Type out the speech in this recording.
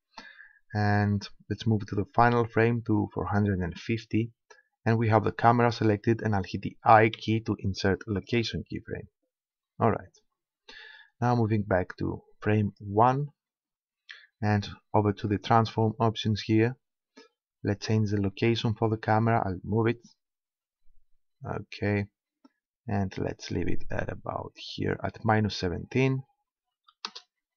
And let's move to the final frame to 450, and we have the camera selected, and I'll hit the I key to insert location keyframe. Alright, now moving back to frame 1 and over to the transform options here. Let's change the location for the camera. I'll move it. Okay, and let's leave it at about here at -17.